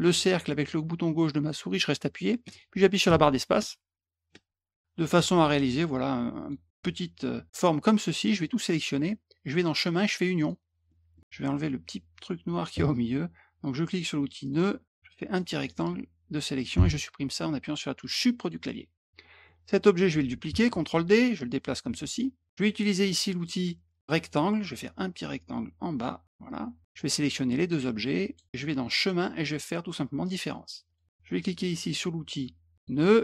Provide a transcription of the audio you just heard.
le cercle avec le bouton gauche de ma souris, je reste appuyé, puis j'appuie sur la barre d'espace, de façon à réaliser voilà, une petite forme comme ceci. Je vais tout sélectionner, je vais dans chemin, je fais union. Je vais enlever le petit truc noir qui est au milieu, donc je clique sur l'outil nœud, je fais un petit rectangle de sélection et je supprime ça en appuyant sur la touche Supre du clavier. Cet objet, je vais le dupliquer, CTRL D, je le déplace comme ceci. Je vais utiliser ici l'outil rectangle, je vais faire un petit rectangle en bas, voilà. Je vais sélectionner les deux objets, je vais dans chemin et je vais faire tout simplement différence. Je vais cliquer ici sur l'outil nœud,